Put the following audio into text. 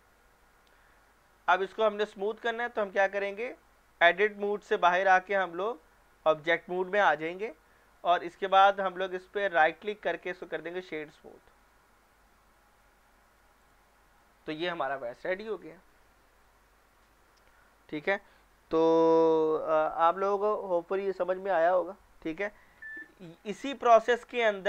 अब इसको हमने स्मूथ करना है तो हम क्या करेंगे, एडिट मोड से बाहर आके हम लोग ऑब्जेक्ट मोड में आ जाएंगे और इसके बाद हम लोग इस पर राइट क्लिक करके इसको कर देंगे शेड स्मूथ। तो ये हमारा वैस रेडी हो गया। ठीक है, तो आप लोगों को होपफुली ये समझ में आया होगा। ठीक है, इसी प्रोसेस के अंदर